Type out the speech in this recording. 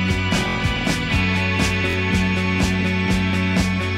(no speech)